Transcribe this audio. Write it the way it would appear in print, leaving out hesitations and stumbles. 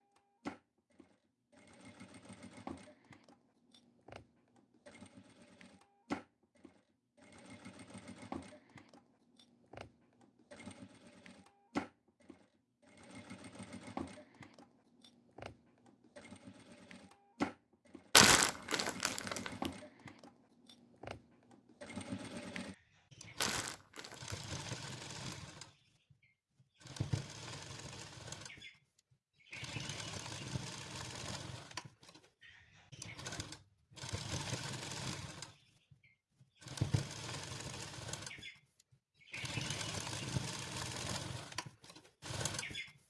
(no speech)